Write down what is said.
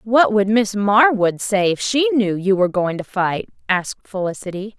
"What would Miss Marwood say if she knew you were going to fight?" asked Felicity.